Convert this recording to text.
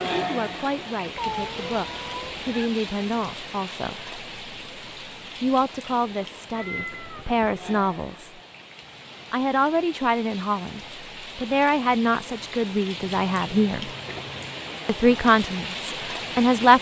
think you are quite right to take the book to the Indépendant also. You ought to call this study Paris Novels. I had already tried it in Holland, but there I had not such good reads as I have here, The Three Continents, and has left